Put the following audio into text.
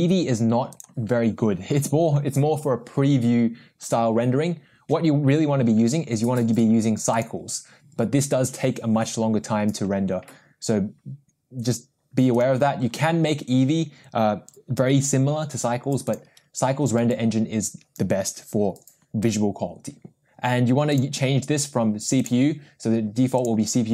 Eevee is not very good. It's more for a preview style rendering. What you really want to be using is you want to be using cycles, but this does take a much longer time to render. So just be aware of that. You can make Eevee very similar to Cycles, but Cycles render engine is the best for visual quality. And you want to change this from CPU, so the default will be CPU